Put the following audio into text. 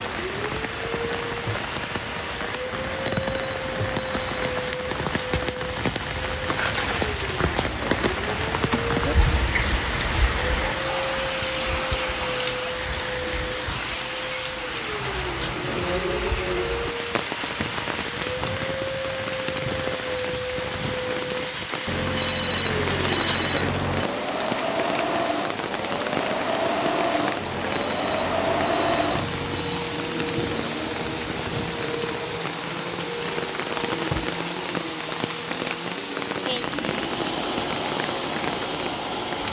Okay.